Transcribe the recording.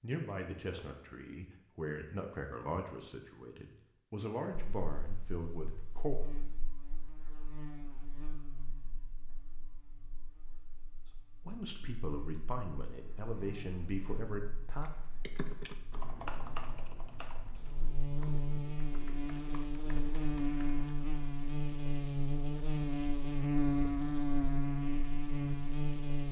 Near by the chestnut tree, where Nutcracker Lodge was situated, was a large barn filled with coals. Why must people of refinement and elevation be forever top?